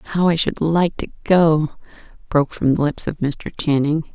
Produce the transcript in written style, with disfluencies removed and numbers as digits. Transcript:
"How I should like to go," broke from the lips of Mr. Channing.